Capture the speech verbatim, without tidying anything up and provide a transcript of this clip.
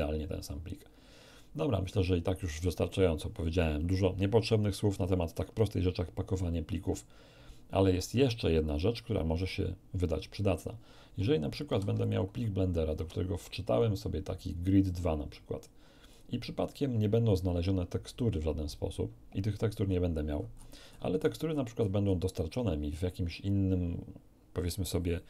realnie ten sam plik. Dobra, myślę, że i tak już wystarczająco powiedziałem. Dużo niepotrzebnych słów na temat tak prostej rzeczy jak pakowanie plików. Ale jest jeszcze jedna rzecz, która może się wydać przydatna. Jeżeli na przykład będę miał plik Blendera, do którego wczytałem sobie taki grid dwa na przykład i przypadkiem nie będą znalezione tekstury w żaden sposób i tych tekstur nie będę miał, ale tekstury na przykład będą dostarczone mi w jakimś innym, powiedzmy sobie,